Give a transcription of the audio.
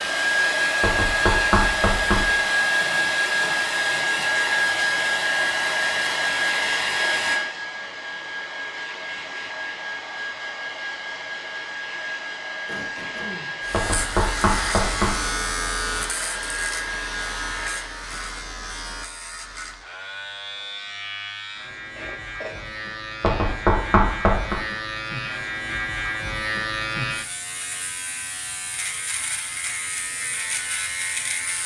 (no speech)